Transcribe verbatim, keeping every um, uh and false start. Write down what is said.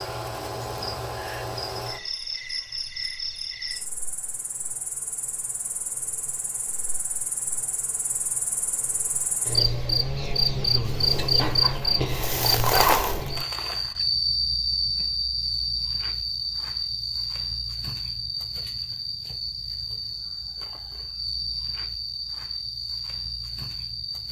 (no speech)